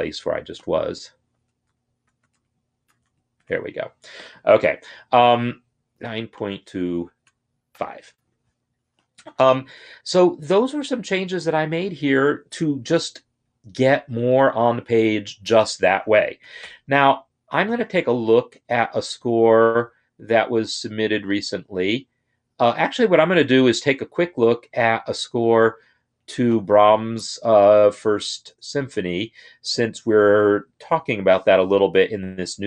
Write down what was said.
place where I just was. There we go. Okay, 9.25. So those were some changes that I made here to just get more on the page just that way. Now, I'm going to take a look at a score that was submitted recently. Actually, what I'm going to do is take a quick look at a score to Brahms' First Symphony, since we're talking about that a little bit in this